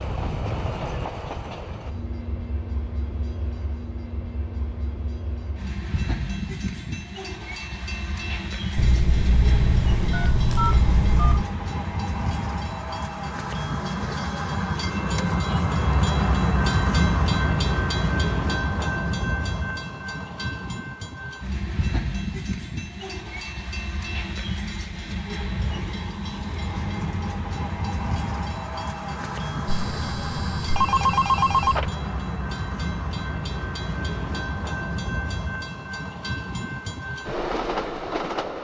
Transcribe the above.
(no speech)